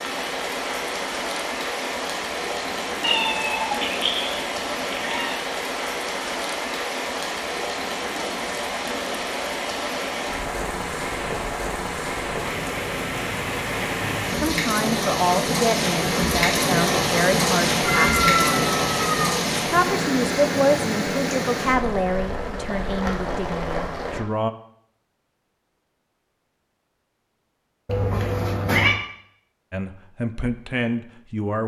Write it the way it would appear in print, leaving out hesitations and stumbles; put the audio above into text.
For all to get in, Dad found it very hard to pass the line. Proper to use good words and improve your vocabulary, returned Amy with dignity. Drop. And pretend you are